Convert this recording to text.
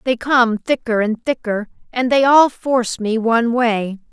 They come thicker and thicker, and they all force me one way.